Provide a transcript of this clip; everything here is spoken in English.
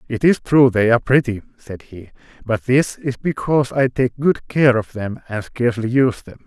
"It is true they are pretty," said he, "but this is because I take good care of them and scarcely use them."